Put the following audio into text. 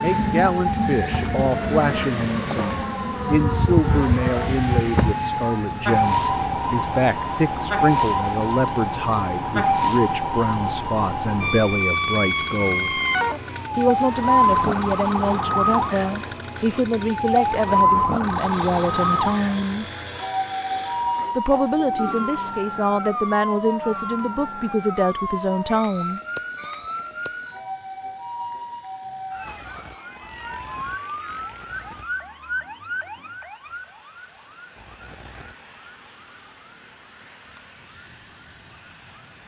A gallant fish, all flashing in the sun, in silver mail inlaid with scarlet gems, his back thick sprinkled as a leopard's hide, with rich brown spots and belly of bright gold. He was not a man of whom he had any knowledge whatever. He could not recollect ever having seen him anywhere at any time. The probabilities in this case are that the man was interested in the book because it dealt with his own town.